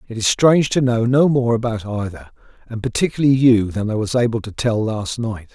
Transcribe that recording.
It is strange to know no more about either, and particularly you, than I was able to tell last night.